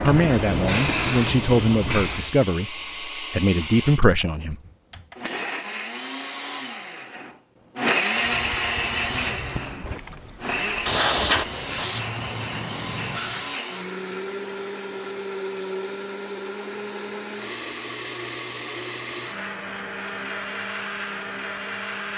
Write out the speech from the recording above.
Her manner that morning, when she told him of her discovery, had made a deep impression on him.